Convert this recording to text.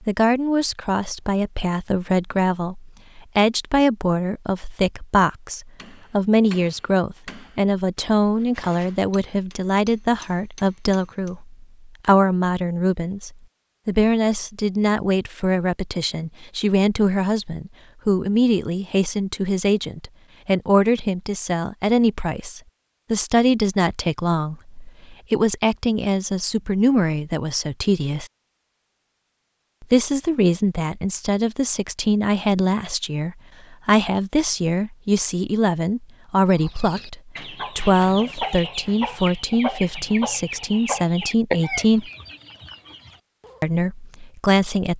The garden was crossed by a path of red gravel, edged by a border of thick box, of many years' growth, and of a tone and color that would have delighted the heart of Delacroix, our modern Rubens. The Baroness did not wait for a repetition. She ran to her husband, who immediately hastened to his agent, and ordered him to sell at any price. The study does not take long. It was acting as a supernumerary that was so tedious. This is the reason that, instead of the 16 I had last year, I have this year, you see 11, already plucked, 12, 13, 14, 15, 16, 17, 18. Gardener, glancing at